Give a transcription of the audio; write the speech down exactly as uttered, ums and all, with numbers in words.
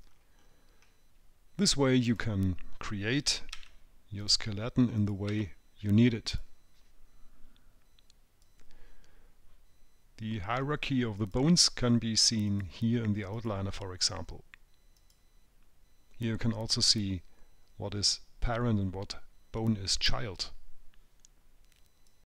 This way you can create your skeleton in the way you need it. The hierarchy of the bones can be seen here in the outliner, for example. Here you can also see what is parent and what bone is child.